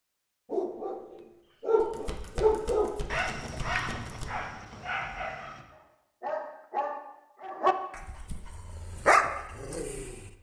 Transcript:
(no speech)